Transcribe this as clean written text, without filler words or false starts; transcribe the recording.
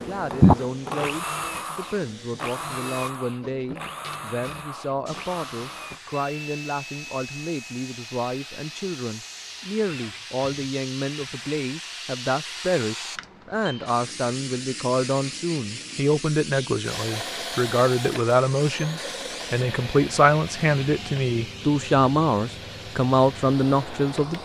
clad in his own clothes, the prince was walking along one day when he saw a father crying and laughing alternately with his wife and children. Nearly all the young men of the place have thus perished, and our son will be called on soon. He opened it negligently, regarded it without emotion, and in complete silence handed it to me. 2 sharp hours come out from the nostrils of the